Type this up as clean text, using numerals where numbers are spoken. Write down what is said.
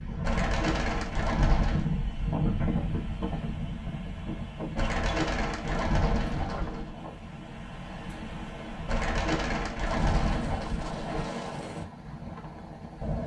(no speech)